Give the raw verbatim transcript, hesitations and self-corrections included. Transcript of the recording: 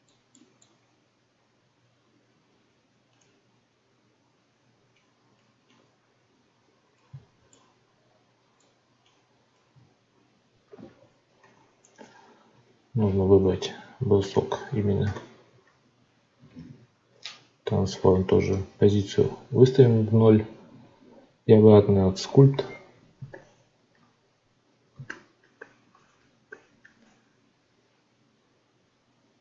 Нужно выбрать брусок именно трансформ, тоже позицию выставим в ноль и обратно от скульпт.